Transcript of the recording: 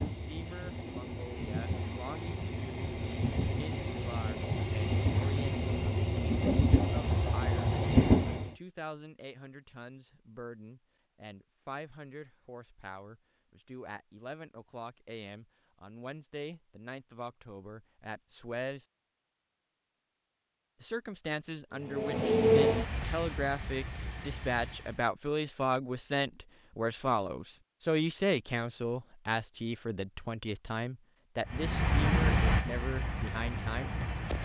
Steamer Mongolia, belonging to the Kinlar and Oriental Division of Ireland, 2,800 tons burden and 500 horsepower, was due at 11 o'clock a.m. on Wednesday, the 9th of October, at Suez. The circumstances under which this telegraphic dispatch about Phileas Fogg was sent were as follows. "So you say, Counsel," asked he for the 20th time, "that this steamer is never behind time?"